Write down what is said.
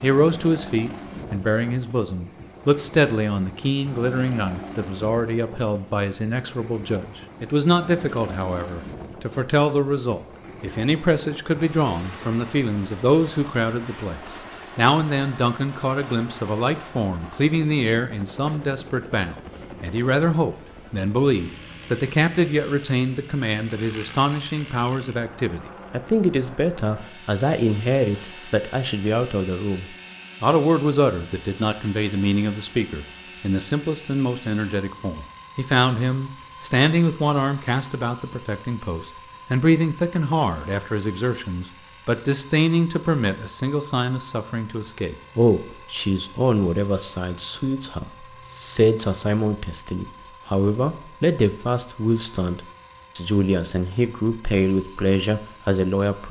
He arose to his feet, and baring his bosom, looked steadily on the keen, glittering knife that was already upheld by his inexorable judge. It was not difficult, however, to foretell the result, if any presage could be drawn from the feelings of those who crowded the place. Now and then Duncan caught a glimpse of a light form cleaving the air in some desperate bound, and he rather hoped than believed that the captive yet retained the command of his astonishing powers of activity. "I think it is better, as I inherit, that I should be out of the room." Not a word was uttered that did not convey the meaning of the speaker in the simplest and most energetic form. He found him standing with one arm cast about the protecting post, and breathing thick and hard after his exertions, but disdaining to permit a single sign of suffering to escape. "Oh, she is on whatever side suits her," said Sir Simon testily. "However, let the first will stand." Julius, and he grew pale with pleasure as the lawyer